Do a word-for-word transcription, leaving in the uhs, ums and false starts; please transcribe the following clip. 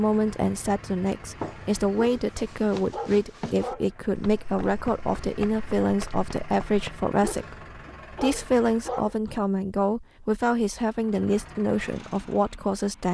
moment and set the next. It's the way the ticker would read if it could make a record of the inner feelings of the average thoracic. These feelings often come and go without his having the least notion of what causes them.